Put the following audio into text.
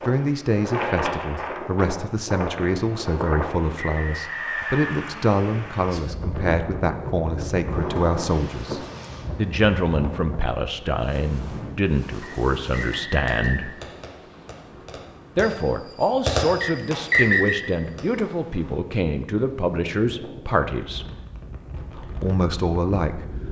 During these days of festival, the rest of the cemetery is also very full of flowers, but it looks dull and colourless compared with that corner sacred to our soldiers. The gentleman from Palestine didn't, of course, understand. Therefore, all sorts of distinguished and beautiful people came to the publisher's parties. Almost all alike,